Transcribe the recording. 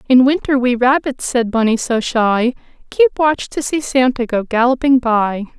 "In winter we rabbits," said Bunny so shy, "keep watch to see Santa go galloping by."